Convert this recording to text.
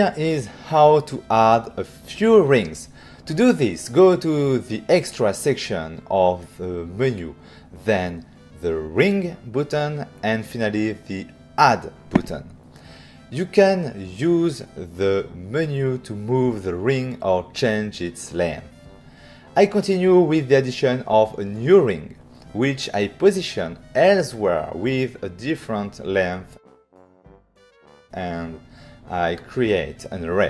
Here is how to add a few rings. To do this, go to the extra section of the menu, then the ring button and finally the add button. You can use the menu to move the ring or change its length. I continue with the addition of a new ring, which I position elsewhere with a different length, and I create an array.